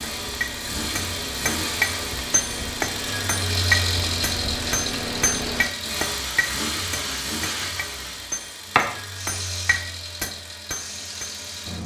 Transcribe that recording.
(no speech)